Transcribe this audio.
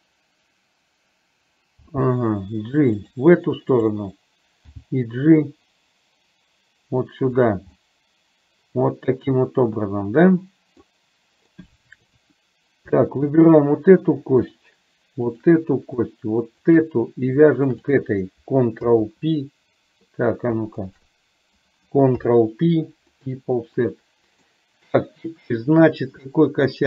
Ага, G в эту сторону и G вот сюда. Вот таким вот образом, да? Так, выбираем вот эту кость, вот эту кость, вот эту и вяжем к этой. Ctrl-P. Так, а ну-ка. Ctrl-P и полсет. Так, значит, какой косяк.